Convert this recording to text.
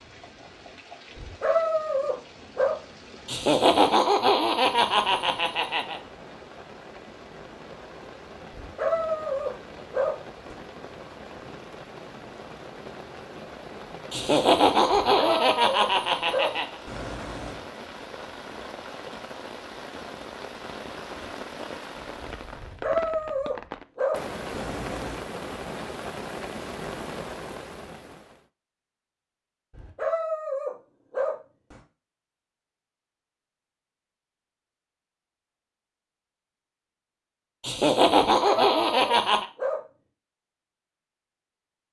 (no speech)